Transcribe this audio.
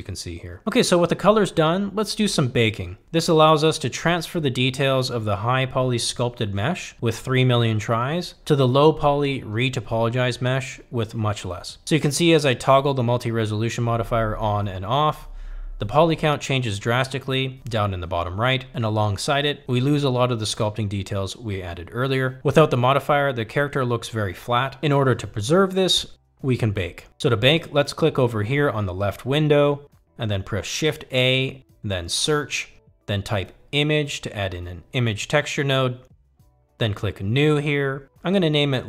you can see here. Okay, so with the colors done, let's do some baking. This allows us to transfer the details of the high poly sculpted mesh with 3 million tries to the low poly retopologized mesh with much less. So you can see as I toggle the multi-resolution modifier on and off, the poly count changes drastically down in the bottom right, and alongside it, we lose a lot of the sculpting details we added earlier. Without the modifier, the character looks very flat. In order to preserve this, we can bake. So to bake, let's click over here on the left window, and then press Shift A, then search, then type image to add in an image texture node, then click new here. I'm going to name it